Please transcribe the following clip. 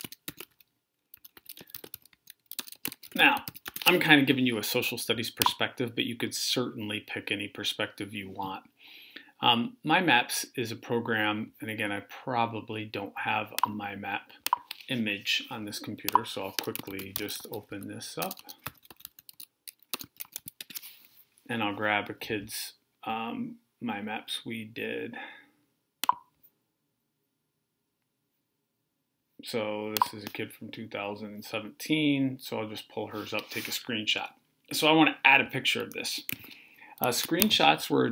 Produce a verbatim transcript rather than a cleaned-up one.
Now, I'm kind of giving you a social studies perspective, but you could certainly pick any perspective you want. Um, MyMaps is a program, and again, I probably don't have a MyMap image on this computer, so I'll quickly just open this up. And I'll grab a kid's um, MyMaps we did. So this is a kid from two thousand seventeen, so I'll just pull hers up, take a screenshot. So I want to add a picture of this. Uh, screenshots were